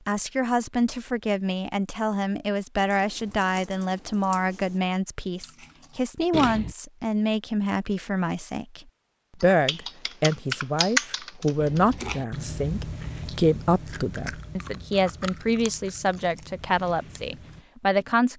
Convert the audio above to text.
Ask your husband to forgive me, and tell him it was better I should die than live to mar a good man's peace. Kiss me once, and make him happy for my sake." Berg and his wife, who were not dancing, came up to them and said he has been previously subject to catalepsy, by the consequence